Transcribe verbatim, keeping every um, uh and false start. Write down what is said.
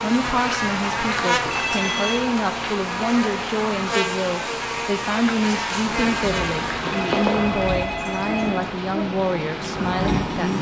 When the parson and his people came hurrying up full of wonder, joy, and goodwill, they found Eunice weeping bitterly, and the Indian boy lying like a young warrior, smiling at them.